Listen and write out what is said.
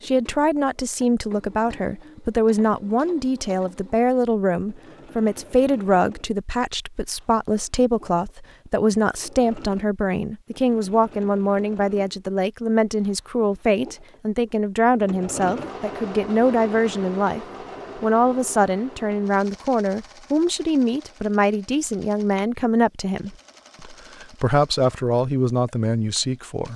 She had tried not to seem to look about her, but there was not one detail of the bare little room, from its faded rug to the patched but spotless tablecloth, that was not stamped on her brain. The king was walking one morning by the edge of the lake, lamenting his cruel fate, and thinking of drowning himself, that could get no diversion in life, when all of a sudden, turning round the corner, whom should he meet but a mighty decent young man coming up to him. Perhaps, after all, he was not the man you seek for.